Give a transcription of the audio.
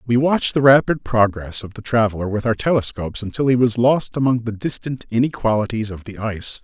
We watched the rapid progress of the traveler with our telescopes until he was lost among the distant inequalities of the ice,